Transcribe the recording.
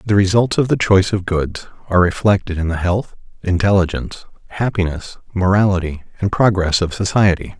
The results of the choice of goods are reflected in the health, intelligence, happiness, morality, and progress of society.